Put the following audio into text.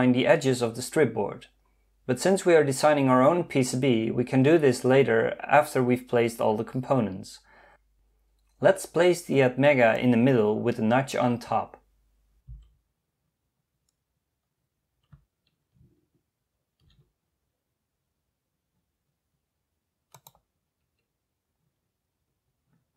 the edges of the strip board. But since we are designing our own PCB, we can do this later after we've placed all the components. Let's place the Atmega in the middle with a notch on top.